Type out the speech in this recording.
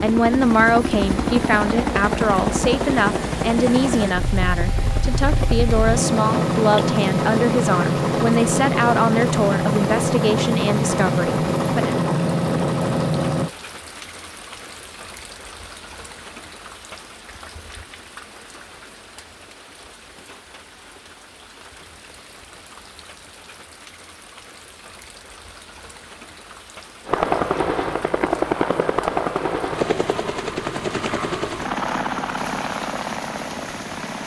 And when the morrow came, he found it, after all, safe enough and an easy enough matter to tuck Theodora's small, gloved hand under his arm when they set out on their tour of investigation and discovery.